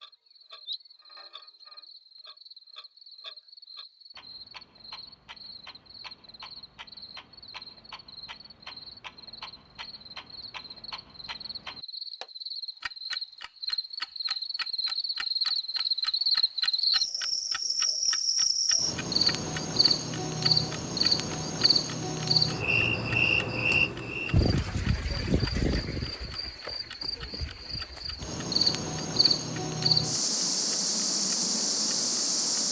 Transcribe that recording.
(no speech)